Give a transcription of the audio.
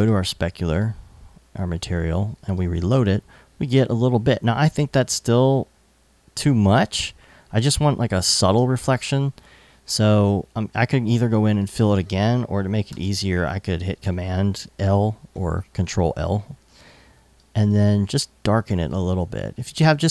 go to our specular, our material, and we reload it, we get a little bit. Now I think that's still too much. I just want like a subtle reflection. So I could either go in and fill it again, or to make it easier, I could hit Command L or Control L and then just darken it a little bit. If you have just